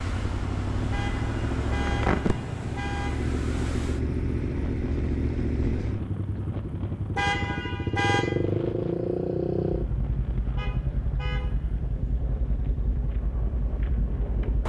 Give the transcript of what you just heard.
(no speech)